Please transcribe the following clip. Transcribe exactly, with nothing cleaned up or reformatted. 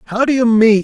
How do you meet